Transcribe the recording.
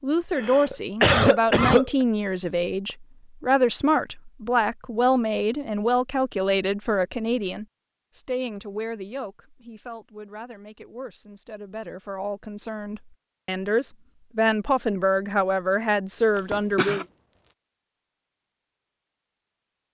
Luther Dorsey is about 19 years of age, rather smart, black, well-made, and well-calculated for a Canadian. Staying to wear the yoke, he felt, would rather make it worse instead of better for all concerned. Anders. Van Poffenburgh, however, had served under